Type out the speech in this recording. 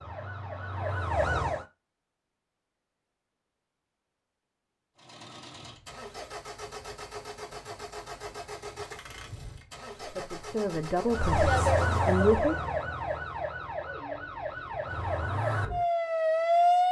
Serve a double purpose and with it